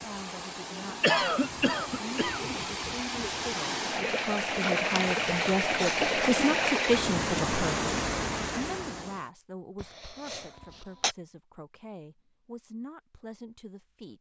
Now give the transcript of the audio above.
Many people with single fiddles get across the entire congested, was not sufficient for the purpose. Even the grass, though it was perfect for purposes of croquet, was not pleasant to the feet